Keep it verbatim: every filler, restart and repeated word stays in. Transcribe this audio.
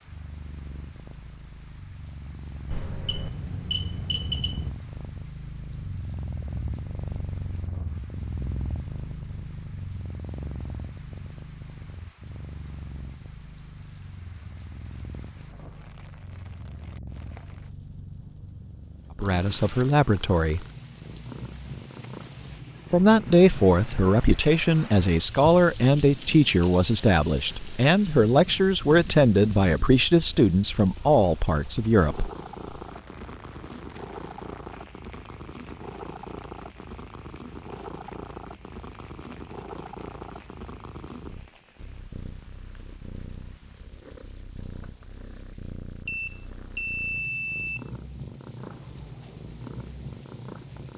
apparatus of her laboratory. From that day forth, her reputation as a scholar and a teacher was established, and her lectures were attended by appreciative students from all parts of Europe.